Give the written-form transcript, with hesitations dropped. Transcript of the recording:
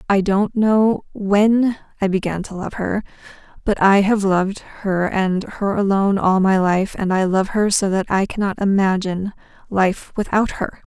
I don't know when I began to love her, but I have loved her and her alone all my life, and I love her so that I cannot imagine life without her.